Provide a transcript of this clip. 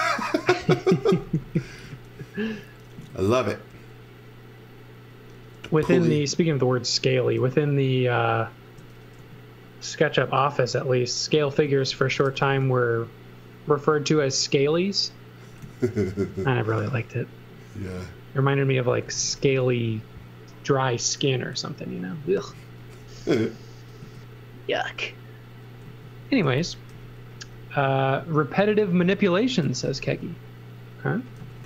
I love it. Within the, speaking of the word scaly, within the SketchUp office at least, scale figures for a short time were referred to as scalies. I never really liked it. Yeah. It reminded me of like scaly, dry skin or something, you know? Ugh. Yuck. Anyways, repetitive manipulation, says Kegi. Huh?